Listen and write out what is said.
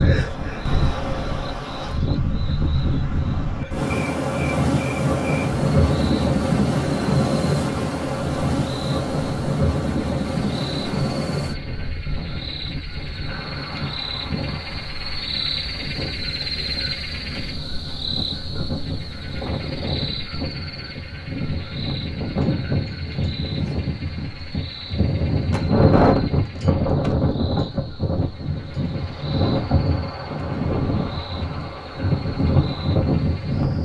(no speech)